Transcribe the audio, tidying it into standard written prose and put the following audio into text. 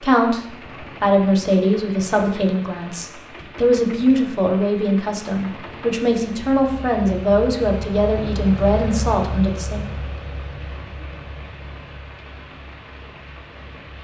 "Count," added Mercédès with a supplicating glance, "there is a beautiful Arabian custom which makes eternal friends of those who have together eaten bread and salt under the same..."